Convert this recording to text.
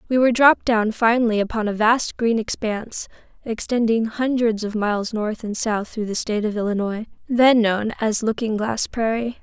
We were dropped down finally upon a vast green expanse, extending hundreds of miles north and south through the state of Illinois, then known as Looking Glass Prairie.